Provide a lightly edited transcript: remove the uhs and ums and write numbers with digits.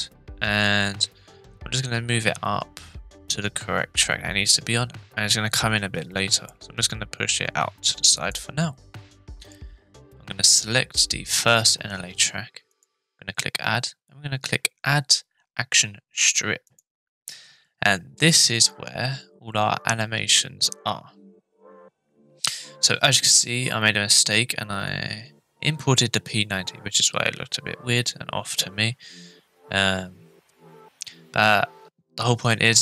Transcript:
and I'm just going to move it up to the correct track that it needs to be on, and it's going to come in a bit later. So I'm just going to push it out to the side for now. I'm going to select the first NLA track. I'm going to click add. I'm going to click add action strip. And this is where all our animations are. So as you can see, I made a mistake and I imported the P90, which is why it looked a bit weird and off to me. But the whole point is